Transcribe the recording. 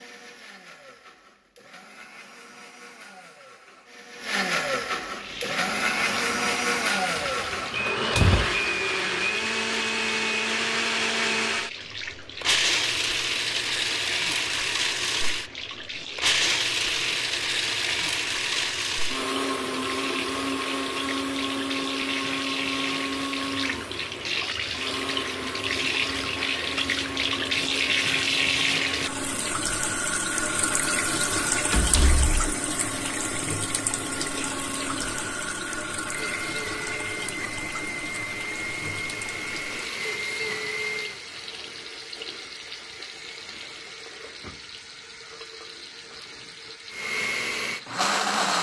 (no speech)